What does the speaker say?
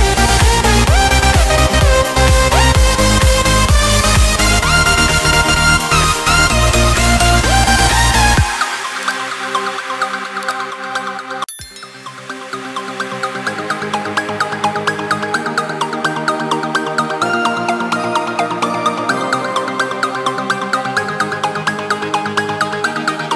(no speech)